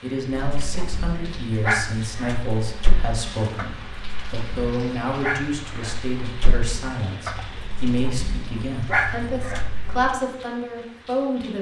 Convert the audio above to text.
It is now 600 years since Sniffles has spoken, but though now reduced to a state of utter silence, he may speak again. And this collapse of thunder, foam to the